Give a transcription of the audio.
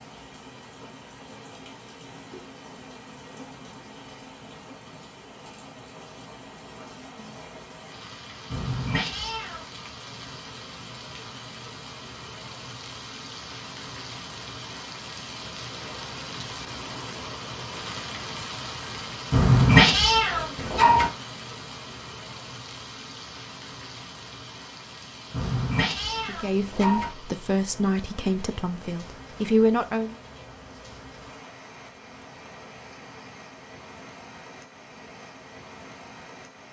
Gave them the first night he came to Plumfield. If he were not only